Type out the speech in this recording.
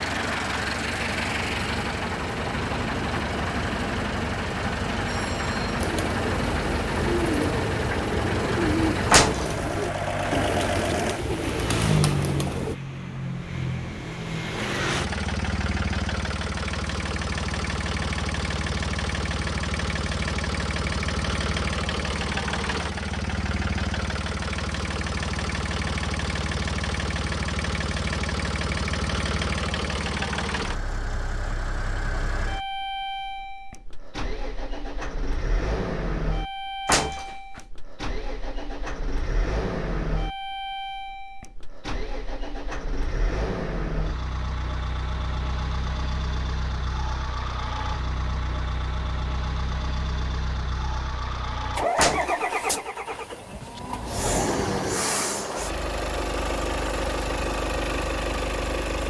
(no speech)